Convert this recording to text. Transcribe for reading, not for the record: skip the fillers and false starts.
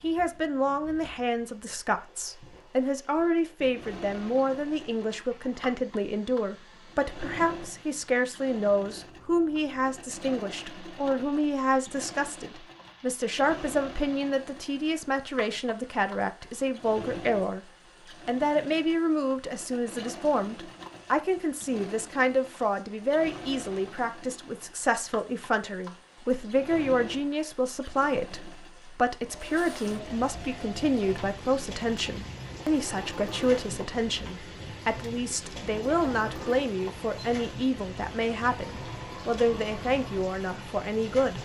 He has been long in the hands of the Scots, and has already favored them more than the English will contentedly endure. But perhaps he scarcely knows whom he has distinguished, or whom he has disgusted. Mr. Sharp is of opinion that the tedious maturation of the cataract is a vulgar error, and that it may be removed as soon as it is formed. I can conceive this kind of fraud to be very easily practised with successful effrontery. With vigor your genius will supply it, but its purity must be continued by close attention. Any such gratuitous attention, at least they will not blame you for any evil that may happen, whether they thank you or not for any good.